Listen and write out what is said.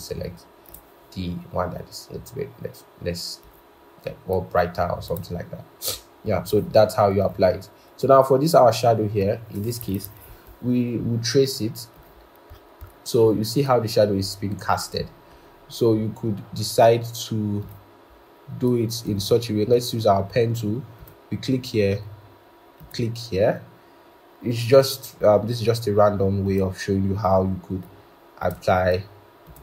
select the one that is a little bit less or brighter or something like that. Yeah, so that's how you apply it. So now for this our shadow here, in this case, we will trace it. So you see how the shadow is being casted. So you could decide to do it in such a way. Let's use our pen tool. We click here. It's just this is just a random way of showing you how you could apply